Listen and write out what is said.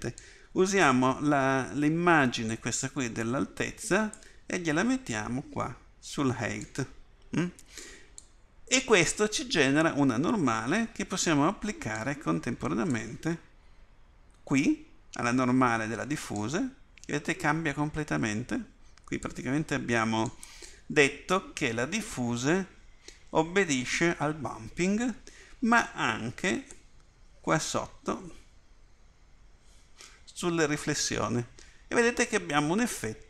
Usiamo l'immagine questa qui dell'altezza e gliela mettiamo qua sul height. E questo ci genera una normale che possiamo applicare contemporaneamente qui alla normale della diffuse. Vedete, cambia completamente. Qui praticamente abbiamo detto che la diffuse obbedisce al bumping, ma anche qua sotto sulle riflessioni. E vedete che abbiamo un effetto